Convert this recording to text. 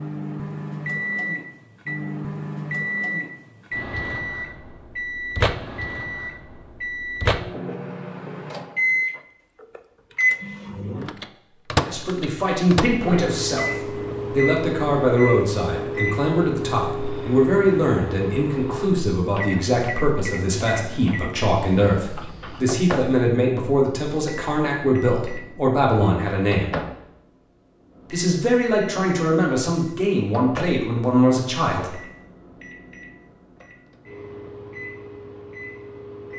Desperately fighting pinpoint of self. He left the car by the roadside and clambered to the top, and were very learned and inconclusive about the exact purpose of this vast heap of chalk and earth. This heap that men had made before the temples at Karnak were built, or Babylon had a name. This is very like trying to remember some game one played when one was a child.